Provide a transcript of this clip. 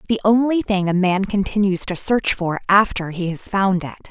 the only thing a man continues to search for after he has found it.